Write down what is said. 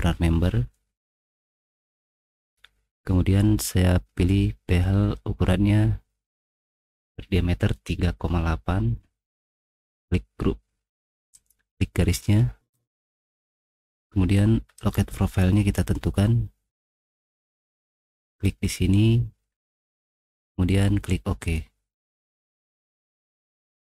daftar member. Kemudian saya pilih behel ukurannya berdiameter 3,8, klik grup, klik garisnya, kemudian locate profile-nya kita tentukan, klik di sini, kemudian klik OK.